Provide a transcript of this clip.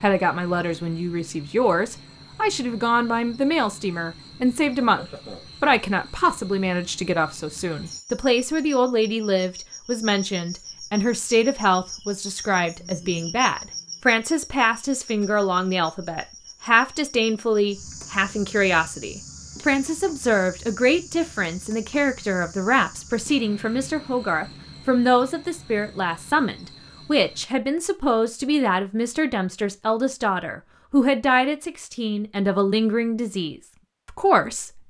Had I got my letters when you received yours, I should have gone by the mail steamer and saved a month, but I cannot possibly manage to get off so soon. The place where the old lady lived was mentioned, and her state of health was described as being bad. Francis passed his finger along the alphabet, half disdainfully, half in curiosity. Francis observed a great difference in the character of the raps proceeding from Mr. Hogarth from those of the spirit last summoned, which had been supposed to be that of Mr. Dempster's eldest daughter, who had died at 16 and of a lingering disease. Of course,